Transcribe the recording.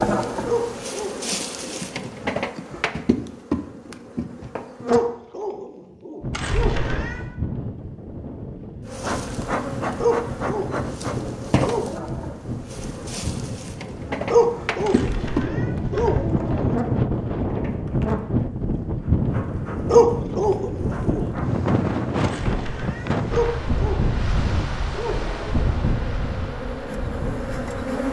(no speech)